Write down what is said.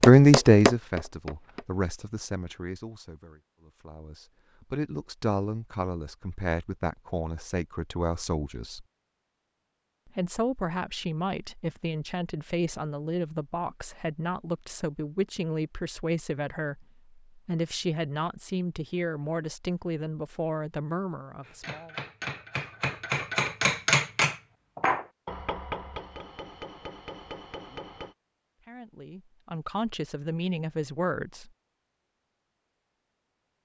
During these days of festival, the rest of the cemetery is also very full of flowers, but it looks dull and colourless compared with that corner sacred to our soldiers. And so perhaps she might, if the enchanted face on the lid of the box had not looked so bewitchingly persuasive at her, and if she had not seemed to hear more distinctly than before the murmur of small... apparently unconscious of the meaning of his words.